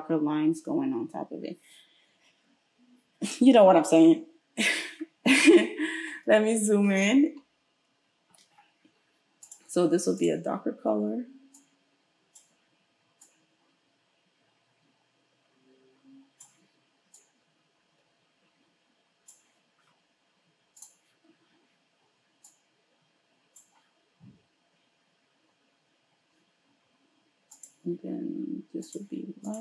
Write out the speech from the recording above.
lines going on top of it. You know what I'm saying. Let me zoom in. So this will be a darker color. And then this will be light.